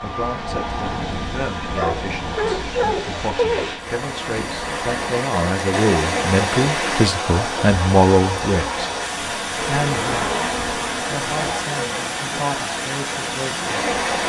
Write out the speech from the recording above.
A grant set forth confirmed coefficient quantity demonstrates that they are, as a rule, mental, physical, and moral wrecks. And the heart sound and part of spiritual process.